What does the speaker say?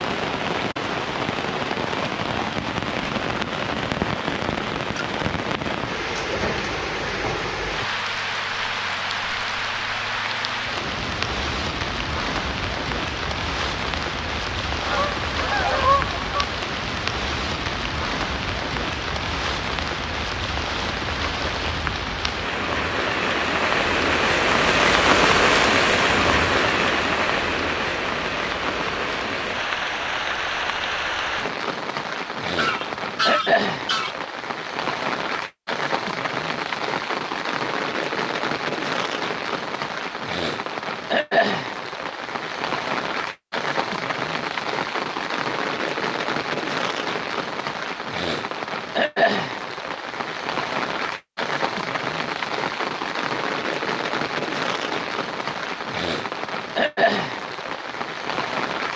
(no speech)